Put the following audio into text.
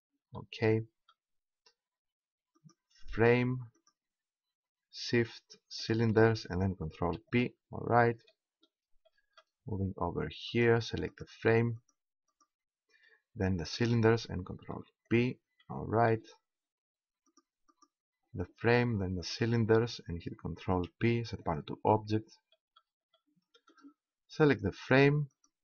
Okay, frame, shift, cylinders, and then Control P. Alright, moving over here, select the frame, then the cylinders and Control P. Alright, the frame, then the cylinders, and hit Control P, set panel to object. Select the frame,